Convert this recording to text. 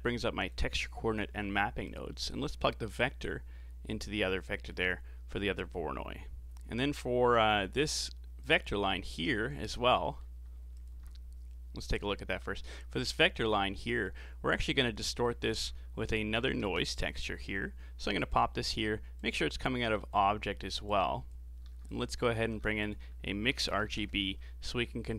brings up my texture coordinate and mapping nodes, and let's plug the vector into the other vector there for the other Voronoi. And then for this vector line here as well, let's take a look at that first. For this vector line here, we're actually going to distort this with another noise texture here. So I'm going to pop this here, make sure it's coming out of object as well. And let's go ahead and bring in a mix RGB so we can